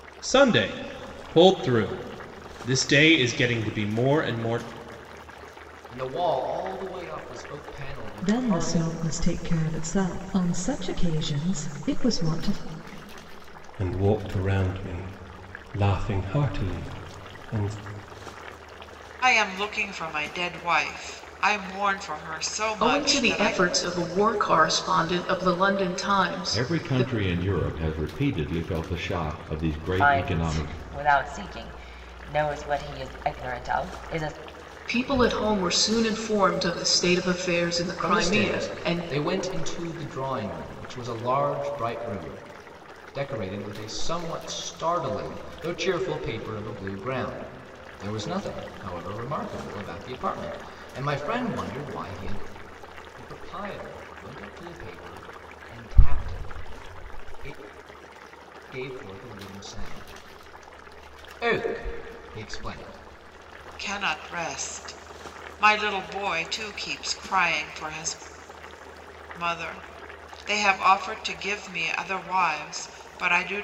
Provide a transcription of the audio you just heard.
Sunday. Pulled through. This day is getting to be more and more... And the wall all the way up was oak paneled. Then the smoke must take care of itself. On such occasions, it was wont to... And walked around me, laughing heartily, and... I am looking for my dead wife. I mourn for her so much. Owing to the efforts of a war correspondent of the London Times, every country in Europe has repeatedly felt the shock of these great economic... without seeking, knows what he is ignorant of, is a... People at home were soon informed of the state of affairs in the Crimea, and... They went into the drawing room, which was a large, bright room, decorated with a somewhat startling, though cheerful paper of a blue ground. There was nothing, however, remarkable about the apartment, and my friend wondered why he had... The proprietor went up to the paper and tapped it. It gave forth a wooden sound. Oak, he explained. Cannot rest. My little boy, too, keeps crying for his mother. They have offered to give me other wives, but I do